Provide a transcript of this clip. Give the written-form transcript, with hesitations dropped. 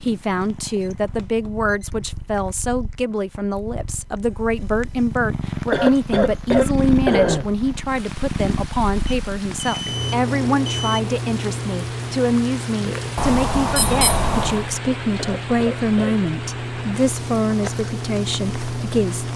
He found, too, that the big words which fell so glibly from the lips of the great Bert and Bert were anything but easily managed when he tried to put them upon paper himself. Everyone tried to interest me, to amuse me, to make me forget. Would you expect me to pray for a moment? This foreigner's reputation against